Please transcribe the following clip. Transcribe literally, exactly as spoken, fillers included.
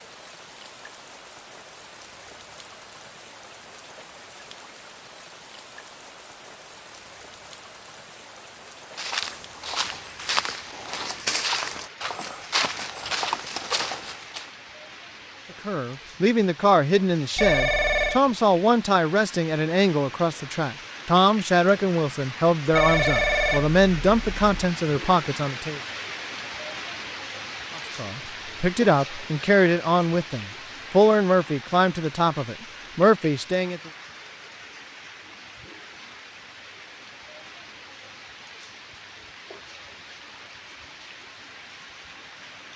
Leaving the car hidden in the shed, Tom saw one tie resting at an angle across the track. Tom, Shadrach, and Wilson held their arms up, while the men dumped the contents of their pockets on the table. Tom picked it up and carried it on with them. Fuller and Murphy climbed to the top of it, Murphy staying at the...